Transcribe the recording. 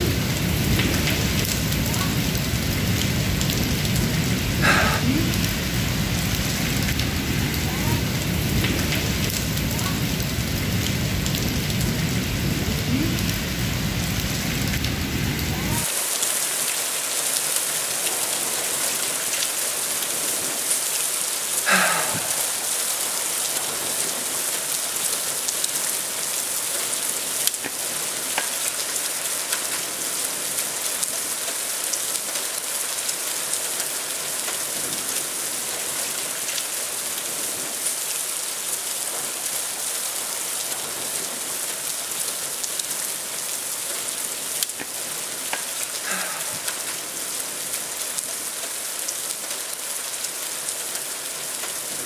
(no speech)